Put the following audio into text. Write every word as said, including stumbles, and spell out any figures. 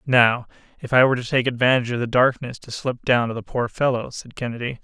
Now, if I were to take advantage of the darkness to slip down to the poor fellow, said Kennedy,